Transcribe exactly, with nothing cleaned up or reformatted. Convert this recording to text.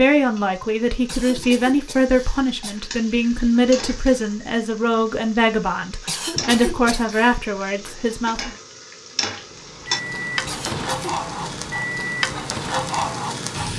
very unlikely that he could receive any further punishment than being committed to prison as a rogue and vagabond, and of course ever afterwards his mouth.